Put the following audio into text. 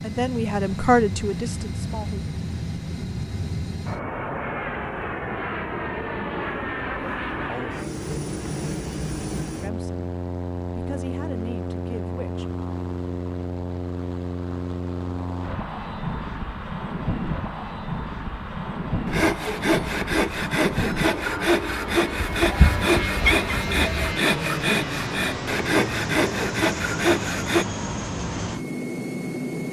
And then we had him carted to a distant small hotel. Because he had a name to give, which